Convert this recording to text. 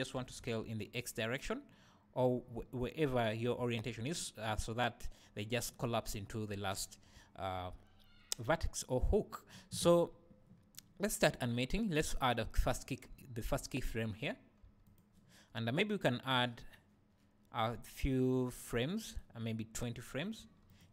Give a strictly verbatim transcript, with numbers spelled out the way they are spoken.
just want to scale in the X direction or wh wherever your orientation is, uh, so that they just collapse into the last uh, vertex or hook. So let's start animating. Let's add a first key, the first keyframe here, and uh, maybe we can add a few frames, uh, maybe twenty frames,